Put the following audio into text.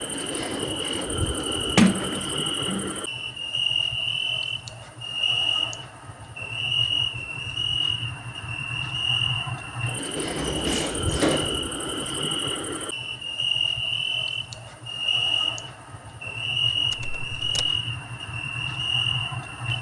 (no speech)